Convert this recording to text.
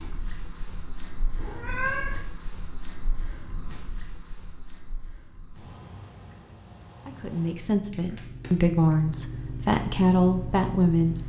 I couldn't make sense of it. Big barns, fat cattle, fat women,